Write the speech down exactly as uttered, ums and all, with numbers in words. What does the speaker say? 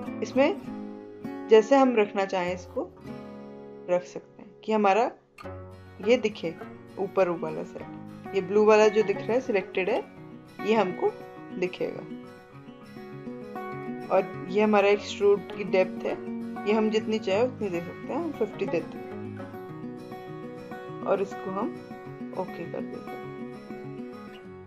इसमें जैसे हम रखना चाहें इसको रख सकते हैं कि हमारा ये दिखे ऊपर वाला सेट। ये ब्लू वाला जो दिख रहा है सिलेक्टेड है, ये हमको दिखेगा। और ये हमारा एक्सट्रूड की डेप्थ है, ये हम जितनी चाहे उतनी दे सकते हैं। हम फिफ्टी देते हैं और इसको हम ओके कर देंगे।